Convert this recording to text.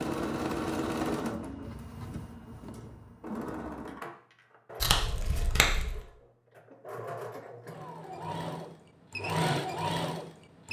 (no speech)